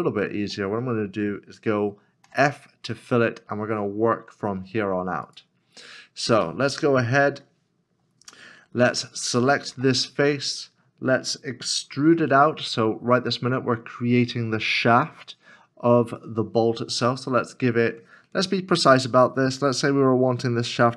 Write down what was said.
a little bit easier, what I'm going to do is go F to fill it, and we're going to work from here on out. So let's go ahead, let's select this face, let's extrude it out. So right this minute we're creating the shaft of the bolt itself, so let's be precise about this. Let's say we were wanting this shaft